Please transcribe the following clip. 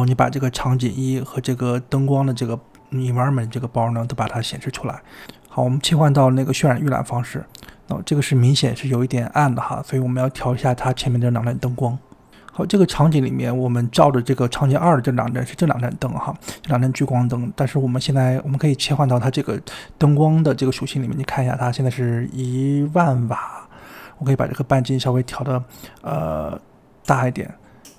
你把这个场景一和这个灯光的这个 environment 这个包呢，都把它显示出来。好，我们切换到那个渲染预览方式。那这个是明显是有一点暗的哈，所以我们要调一下它前面的2盏灯光。好，这个场景里面我们照着这个场景2的这2盏是这2盏灯哈，这2盏聚光灯。但是我们现在可以切换到它这个灯光的这个属性里面，你看一下，它现在是10000瓦。我可以把这个半径稍微调的大一点。